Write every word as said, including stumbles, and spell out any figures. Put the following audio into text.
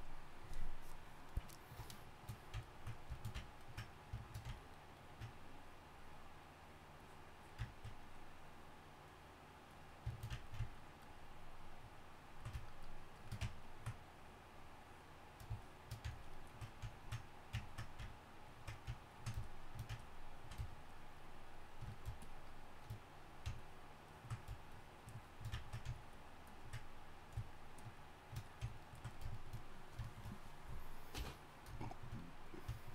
(no speech)